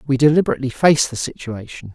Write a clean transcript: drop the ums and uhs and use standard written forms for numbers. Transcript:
We deliberately face the situation